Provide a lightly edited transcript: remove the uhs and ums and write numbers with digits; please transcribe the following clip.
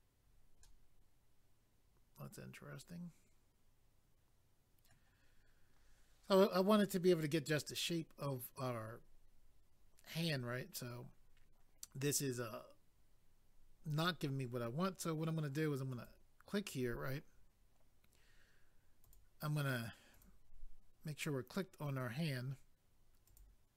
That's interesting. So I wanted to be able to get just the shape of our hand, right? So this is not giving me what I want. So what I'm going to do is I'm going to click here, right? I'm going to make sure we're clicked on our hand.